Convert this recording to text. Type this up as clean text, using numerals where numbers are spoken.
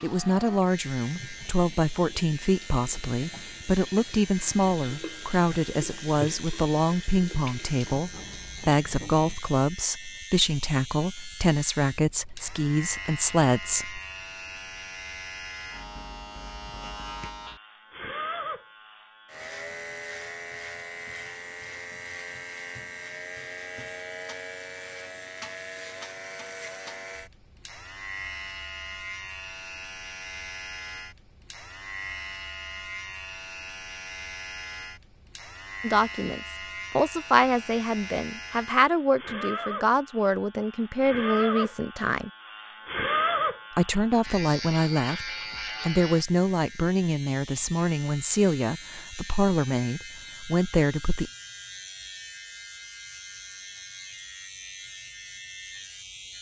It was not a large room, 12 by 14 feet possibly, but it looked even smaller, crowded as it was with the long ping-pong table, bags of golf clubs, fishing tackle, tennis rackets, skis, and sleds. Documents, falsified as they had been, have had a work to do for God's Word within comparatively recent time. I turned off the light when I left, and there was no light burning in there this morning when Celia, the parlor maid, went there to put the